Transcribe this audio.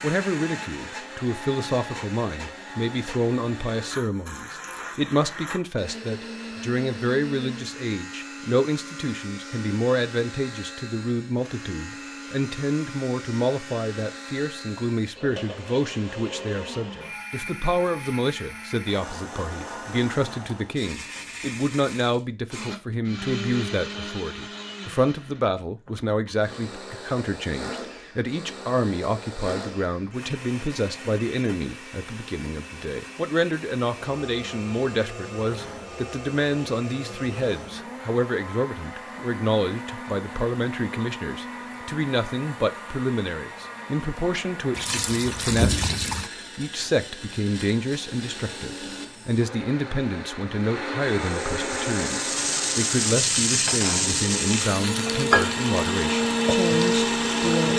Whatever ridicule, to a philosophical mind, may be thrown on pious ceremonies, it must be confessed that, during a very religious age, no institutions can be more advantageous to the rude multitude, and tend more to mollify that fierce and gloomy spirit of devotion to which they are subject. If the power of the militia, said the opposite party, be entrusted to the king, it would not now be difficult for him to abuse that authority. The front of the battle was now exactly counterchanged, and each army occupied the ground which had been possessed by the enemy at the beginning of the day. What rendered an accommodation more desperate was that the demands on these three heads, however exorbitant, were acknowledged by the parliamentary commissioners to be nothing but preliminaries. In proportion to its degree of fanaticism, each sect became dangerous and destructive, and as the Independents went a note higher than the Presbyterians, they could less be restrained within any bounds of temper and moderation.